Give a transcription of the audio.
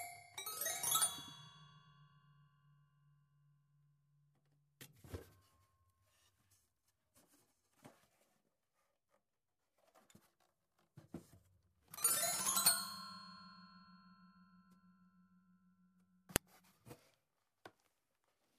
(no speech)